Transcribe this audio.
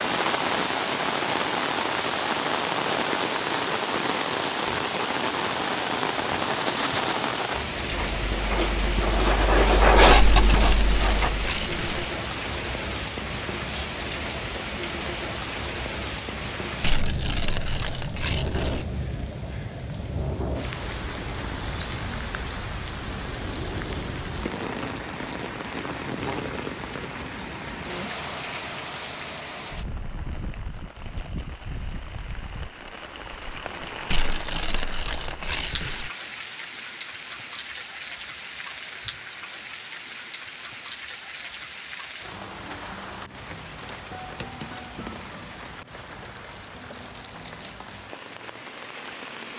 (no speech)